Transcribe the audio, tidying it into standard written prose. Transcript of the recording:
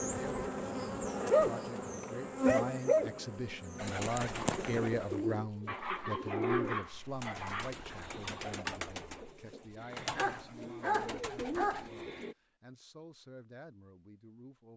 Great flying exhibition in a large area of ground that the removal of slums in Whitechapel had rendered available, catch the eye of the person and so served admirably to roof over